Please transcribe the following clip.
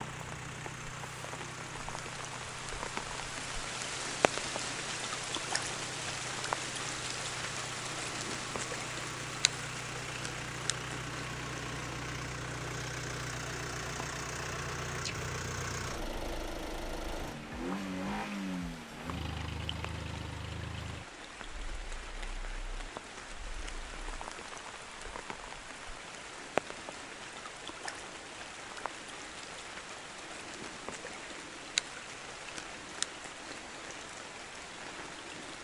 (no speech)